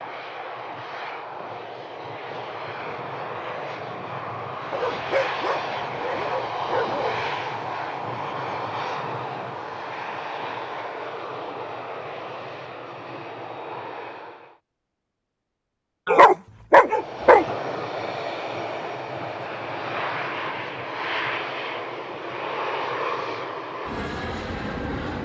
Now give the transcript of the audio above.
(no speech)